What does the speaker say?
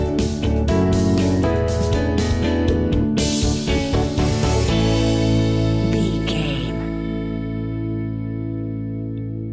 (no speech)